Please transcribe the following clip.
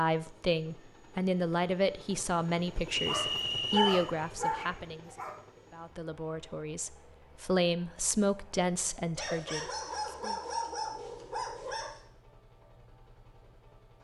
live thing, and in the light of it, he saw many pictures, heliographs of happenings about the laboratories. Flame, smoke dense and turgid.